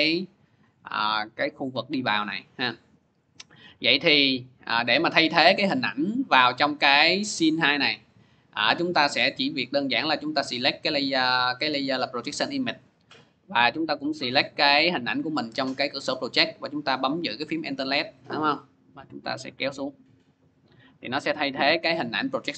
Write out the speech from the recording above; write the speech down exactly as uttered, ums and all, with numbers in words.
à, cái khu vực đi vào này ha. Vậy thì à, để mà thay thế cái hình ảnh vào trong cái scene hai này, à, chúng ta sẽ chỉ việc đơn giản là chúng ta select cái layer, cái layer là projection image, và chúng ta cũng select cái hình ảnh của mình trong cái cửa sổ project, và chúng ta bấm giữ cái phím Enter Left, đúng không? Và chúng ta sẽ kéo xuống thì nó sẽ thay thế cái hình ảnh projection